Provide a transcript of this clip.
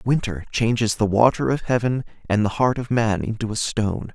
Winter changes the water of heaven and the heart of man into a stone.